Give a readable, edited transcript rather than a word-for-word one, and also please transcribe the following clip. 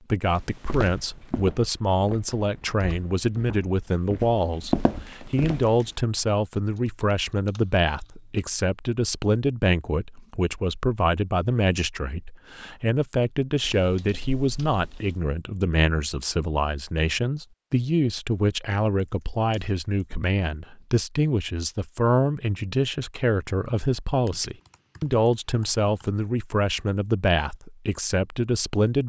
The Gothic prince, with a small and select train, was admitted within the walls. He indulged himself in the refreshment of the bath, accepted a splendid banquet, which was provided by the magistrate, and affected to show that he was not ignorant of the manners of civilized nations. The use to which Alaric applied his new command distinguishes the firm and judicious character of his policy. He indulged himself in the refreshment of the bath, accepted a splendid